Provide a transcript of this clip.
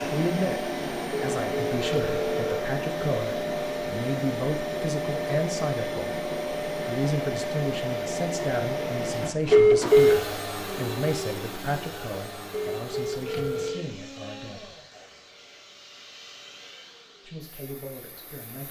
We admit, as I can be sure, that the patch of color may be both physical and psychical. The reason for distinguishing the sense datum and the sensation disappears, and we may say that the patch of color and our sensation in seeing it are identical. She was capable of experimental